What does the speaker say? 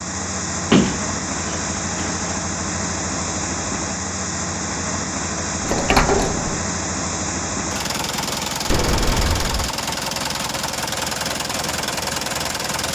(no speech)